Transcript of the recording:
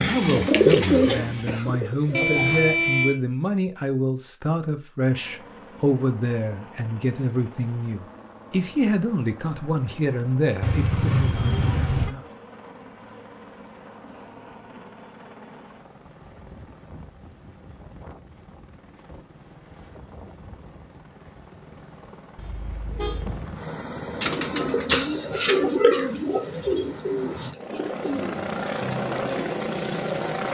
I will sell the land and my homestead there, and with the money I will start afresh over there and get everything new. If he had only cut one here and there, it would have been better.